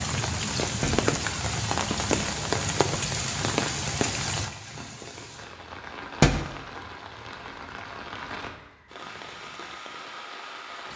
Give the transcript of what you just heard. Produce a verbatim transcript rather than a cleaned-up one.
(no speech)